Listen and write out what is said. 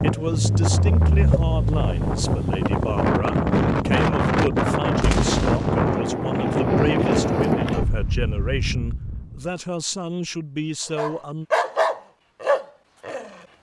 It was distinctly hard lines for Lady Barbara, who came of good fighting stock and was one of the bravest women of her generation, that her son should be so